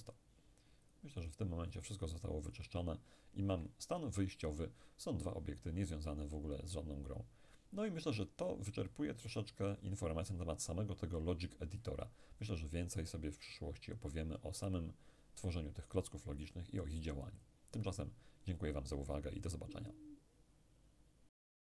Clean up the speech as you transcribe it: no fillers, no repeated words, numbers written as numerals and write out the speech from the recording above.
Myślę, że w tym momencie wszystko zostało wyczyszczone i mam stan wyjściowy. Są dwa obiekty niezwiązane w ogóle z żadną grą. No i myślę, że to wyczerpuje troszeczkę informacji na temat samego tego Logic Editora. Myślę, że więcej sobie w przyszłości opowiemy o samym tworzeniu tych klocków logicznych i o ich działaniu. Tymczasem dziękuję Wam za uwagę i do zobaczenia.